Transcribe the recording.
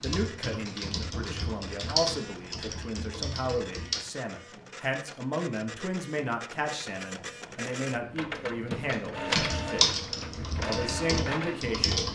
The Nootka Indians of British Columbia also believe that twins are somehow related to salmon. Hence, among them, twins may not catch salmon, and they may not eat or even handle fish. While they sing an invocation